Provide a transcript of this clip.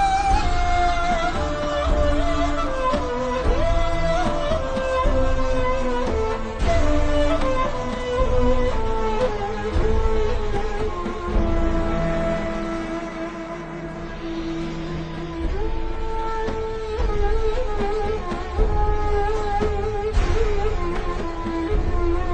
(no speech)